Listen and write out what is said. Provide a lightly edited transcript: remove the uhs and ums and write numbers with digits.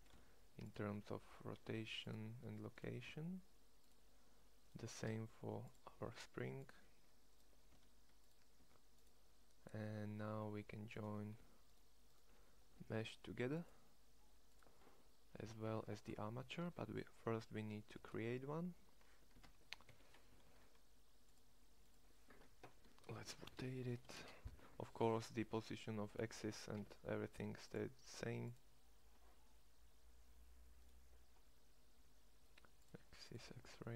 in terms of rotation and location. The same for our spring. And now we can join mesh together as well as the armature, but first we need to create one. Let's rotate it. Of course the position of axis and everything stayed the same. Axis, X-ray.